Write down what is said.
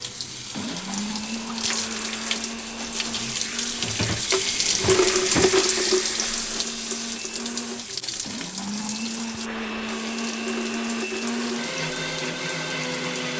(no speech)